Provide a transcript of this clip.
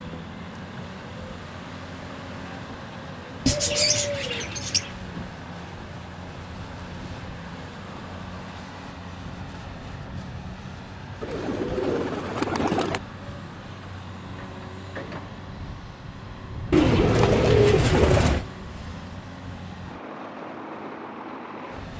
(no speech)